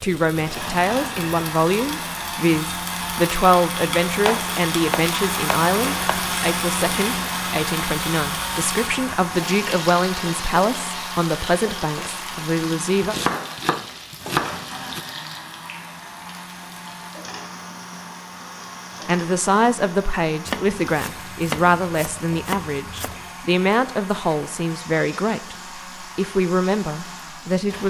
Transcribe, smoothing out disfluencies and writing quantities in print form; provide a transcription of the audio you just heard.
2 romantic tales in one volume, viz. The 12 Adventurers and the Adventures in Ireland, April 2nd, 1829. Description of the Duke of Wellington's palace on the pleasant banks of the Lizeva. And the size of the page lithograph is rather less than the average. The amount of the whole seems very great, if we remember that it was